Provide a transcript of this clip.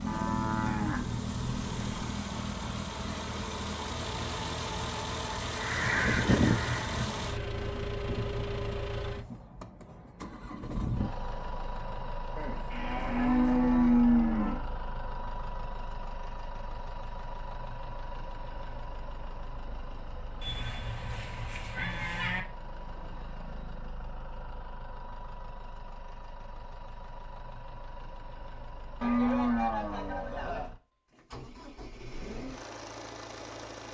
(no speech)